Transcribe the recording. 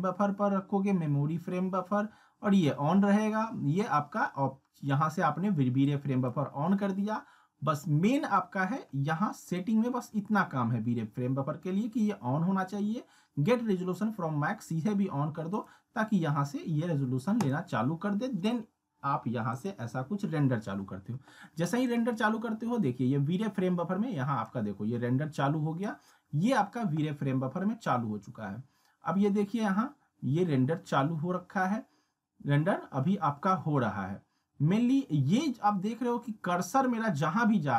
Buffer पर रखोगे, memory frame buffer, और ये ऑन रहेगा। ये आपका यहाँ से आपने वीरे फ्रेम बफर ऑन कर दिया। बस मेन आपका है यहाँ सेटिंग में बस इतना काम है वीरे फ्रेम बफर के लिए कि ये ऑन होना चाहिए। गेट रेजोल्यूशन फ्रॉम मैक सीधे भी ऑन कर दो ताकि यहाँ से ये रेजोल्यूशन लेना चालू कर दे। देन आप यहाँ से ऐसा कुछ रेंडर चालू करते हो। जैसे ही रेंडर चालू करते हो देखिए ये वीरे फ्रेम बफर में यहाँ आपका देखो ये रेंडर चालू हो गया। ये आपका वीरे फ्रेम बफर में चालू हो चुका है। अब ये देखिए यहाँ ये रेंडर चालू हो रखा है, रेंडर अभी आपका हो रहा है। मेनली ये आप देख रहे हो कि कर्सर मेरा जहां भी जा